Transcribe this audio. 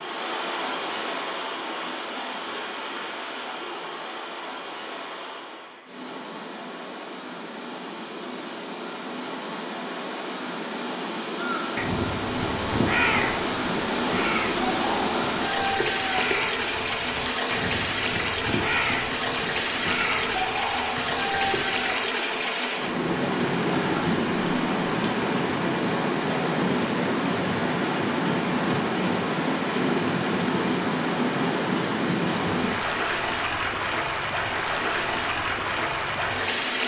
(no speech)